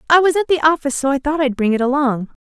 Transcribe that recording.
I was at the office, so I thought I'd bring it along.